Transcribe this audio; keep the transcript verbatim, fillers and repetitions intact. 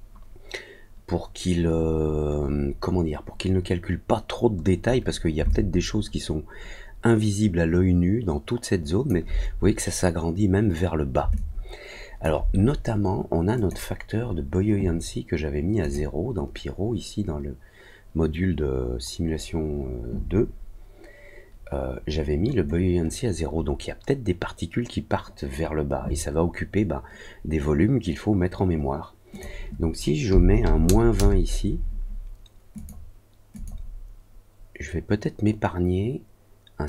pour qu'il, euh, comment dire, pour qu'il ne calcule pas trop de détails, parce qu'il y a peut-être des choses qui sont invisibles à l'œil nu dans toute cette zone, mais vous voyez que ça s'agrandit même vers le bas. Alors, notamment, on a notre facteur de buoyancy que j'avais mis à zéro dans Pyro, ici dans le module de simulation deux. Euh, j'avais mis le buoyancy à zéro, donc il y a peut-être des particules qui partent vers le bas, et ça va occuper ben, des volumes qu'il faut mettre en mémoire. Donc si je mets un moins vingt ici, je vais peut-être m'épargner un